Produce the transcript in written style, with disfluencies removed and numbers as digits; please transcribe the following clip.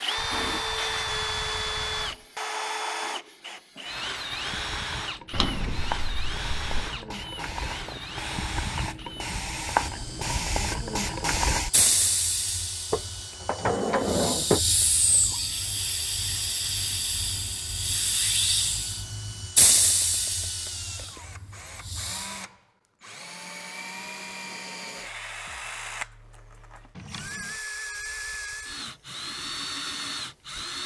(no speech)